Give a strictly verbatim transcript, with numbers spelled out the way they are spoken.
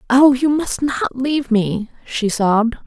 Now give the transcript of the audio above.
"Oh, you must not leave me," she sobbed.